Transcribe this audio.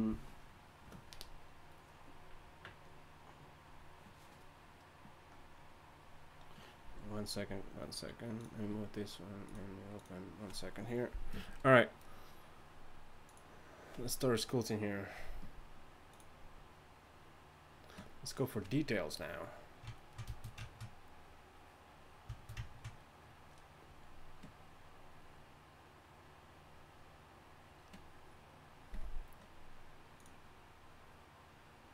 One second. Let me move this one. Let me open 1 second here. All right. Let's start sculpting here. Let's go for details now.